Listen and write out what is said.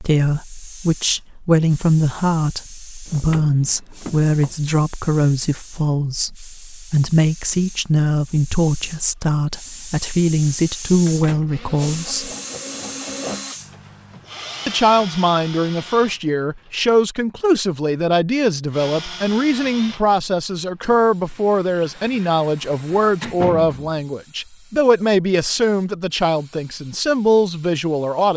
tear, which, welling from the heart, burns where its drop corrosive falls, and makes each nerve in torture start at feelings it too well recalls. The child's mind during the first year shows conclusively that ideas develop and reasoning processes occur before there is any knowledge of words or of language, though it may be assumed that the child thinks in symbols, visual or auditory.